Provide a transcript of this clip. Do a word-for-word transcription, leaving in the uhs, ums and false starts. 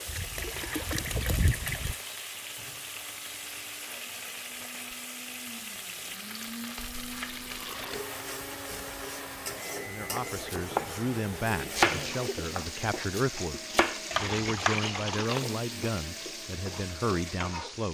Officers drew them back to the shelter of the captured earthworks, where they were joined by their own light guns that had been hurried down the slope.